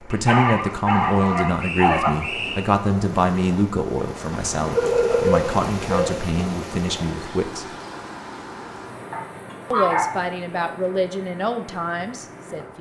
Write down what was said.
Pretending that the common oil did not agree with me, I got them to buy me Luca oil for my salad, and my cotton counterpane would finish me with wit. Always fighting about religion in old times, said